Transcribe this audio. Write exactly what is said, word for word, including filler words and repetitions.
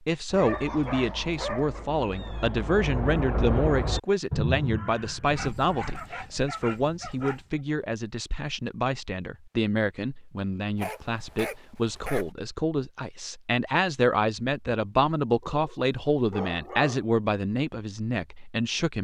If so, it would be a chase worth following, a diversion rendered the more exquisite to Lanyard by the spice of novelty, since for once he would figure as a dispassionate bystander. The American, when Lanyard clasped it, was cold, as cold as ice, and as their eyes met, that abominable cough laid hold of the man, as it were by the nape of his neck, and shook him